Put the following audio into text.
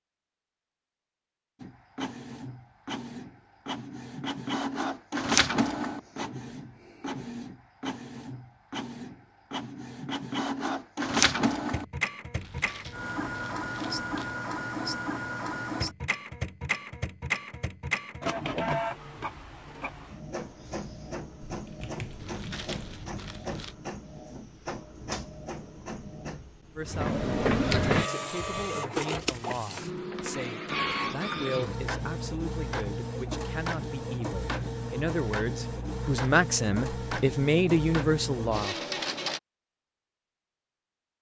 Versailles. Is it capable of being alive? Say, that will is absolutely good, which cannot be evil. In other words, whose maxim, if made a universal law,